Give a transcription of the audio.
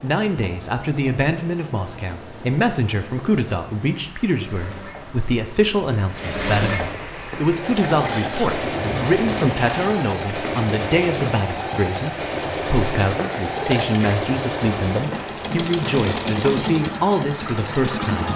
9 days after the abandonment of Moscow, a messenger from Kutuzov reached Petersburg with the official announcement of that event. It was Kutuzov's report, written from Tatarinova on the day of the battle. Brazen post houses with station masters asleep in them, he rejoiced as though seeing all this for the first time.